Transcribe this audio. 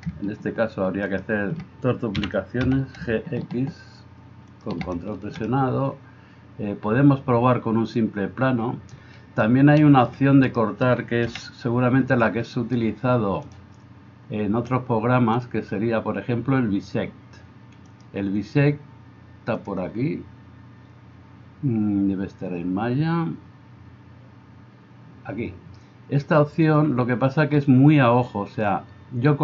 En este caso habría que hacer 2 duplicaciones, GX con control presionado. Podemos probar con un simple plano. También hay una opción de cortar que es seguramente la que es utilizado en otros programas, que sería por ejemplo el Bisect. El Bisect está por aquí, debe estar en Maya, aquí. Esta opción lo que pasa que es muy a ojo, o sea, yo